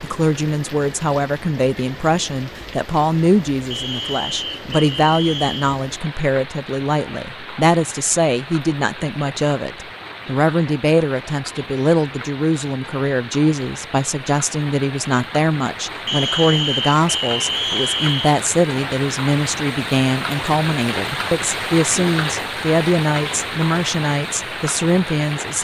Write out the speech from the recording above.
The clergyman's words, however, convey the impression that Paul knew Jesus in the flesh, but he valued that knowledge comparatively lightly. That is to say, he did not think much of it. The Reverend debater attempts to belittle the Jerusalem career of Jesus by suggesting that he was not there much, when according to the Gospels, it was in that city that his ministry began and culminated. It's the Essenes, the Ebionites, the Marcionites, the Cerinthians,